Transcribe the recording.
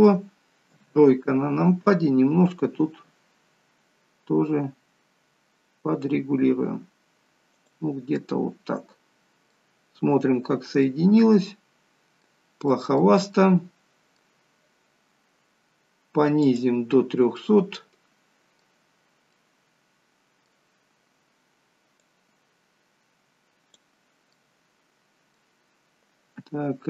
Тройка на нампаде, немножко тут тоже подрегулируем. Ну, где-то вот так. Смотрим, как соединилось. Плоховасто. Понизим до 300. Так,